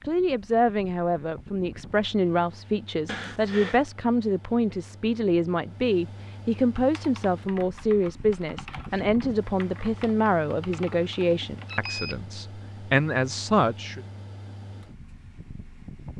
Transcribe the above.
Clearly observing, however, from the expression in Ralph's features that he had best come to the point as speedily as might be, he composed himself for more serious business, and entered upon the pith and marrow of his negotiation. Accidents, and as such...